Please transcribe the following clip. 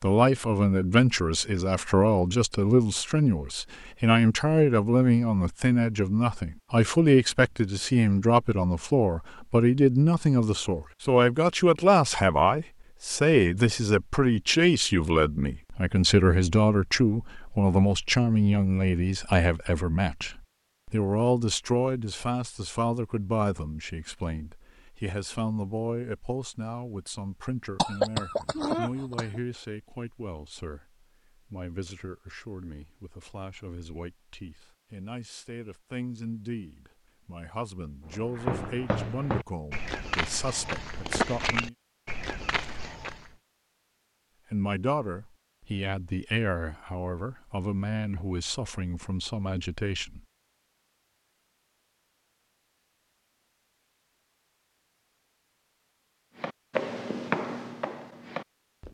The life of an adventurous is, after all, just a little strenuous, and I am tired of living on the thin edge of nothing. I fully expected to see him drop it on the floor, but he did nothing of the sort. "So I've got you at last, have I? Say, this is a pretty chase you've led me." I consider his daughter, too, one of the most charming young ladies I have ever met. "They were all destroyed as fast as father could buy them," she explained. "He has found the boy a post now with some printer in America." "I know you by hearsay quite well, sir," my visitor assured me with a flash of his white teeth. "A nice state of things indeed. My husband, Joseph H. Bundercombe, is suspect at Scotland. And my daughter," he had the air, however, of a man who is suffering from some agitation.